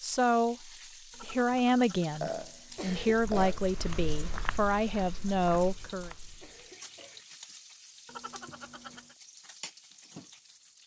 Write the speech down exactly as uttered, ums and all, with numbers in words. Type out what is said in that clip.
So here I am again, and here likely to be, for I have no courage.